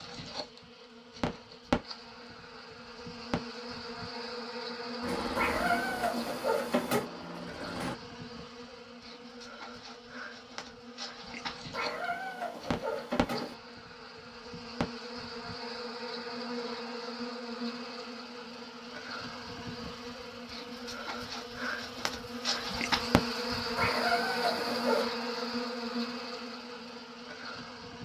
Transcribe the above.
(no speech)